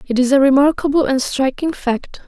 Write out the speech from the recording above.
It is a remarkable and striking fact